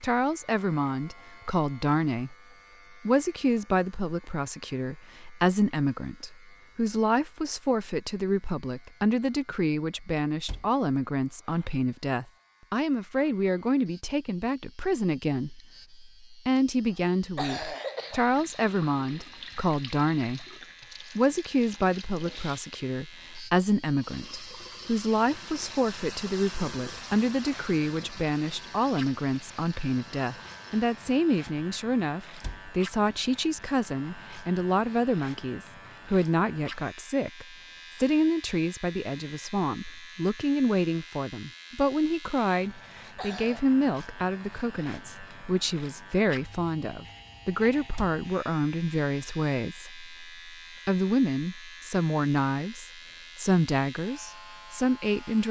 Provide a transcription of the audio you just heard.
Charles Evrémonde, called Darnay, was accused by the public prosecutor as an emigrant, whose life was forfeit to the Republic under the decree which banished all emigrants on pain of death. "I am afraid we are going to be taken back to prison again," and he began to weep. Charles Evrémonde, called Darnay, was accused by the public prosecutor as an emigrant, whose life was forfeit to the Republic under the decree which banished all emigrants on pain of death. And that same evening, sure enough, they saw Chi-Chi's cousin and a lot of other monkeys, who had not yet got sick, sitting in the trees by the edge of a swamp, looking and waiting for them. But when he cried, they gave him milk out of the coconuts, which he was very fond of. The greater part were armed in various ways. Of the women, some wore knives, some daggers, some ate and